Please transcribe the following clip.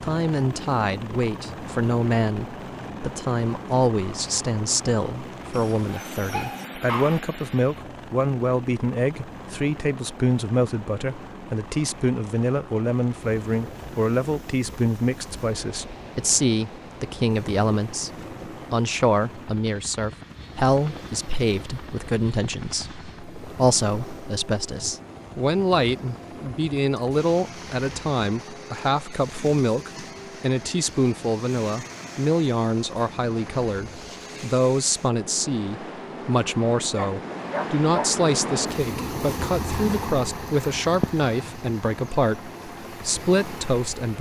Time and tide wait for no man, but time always stands still for a woman of 30. Add 1 cup of milk, 1 well-beaten egg, 3 tablespoons of melted butter, and a teaspoon of vanilla or lemon flavoring, or a level teaspoon of mixed spices. At sea, the king of the elements. On shore, a mere surf. Hell is paved with good intentions. Also, asbestos. When light, beat in a little at a time, a half cupful milk, and a teaspoonful vanilla. Mill yarns are highly colored. Those spun at sea, much more so. Do not slice this cake, but cut through the crust with a sharp knife and break apart. Split, toast, and